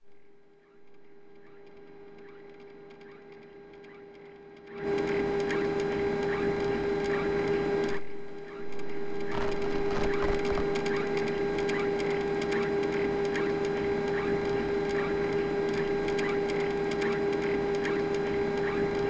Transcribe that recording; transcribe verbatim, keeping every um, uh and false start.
(no speech)